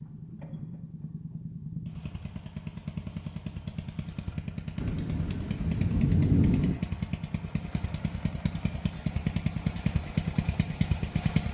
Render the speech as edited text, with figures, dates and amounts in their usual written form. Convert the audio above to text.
(no speech)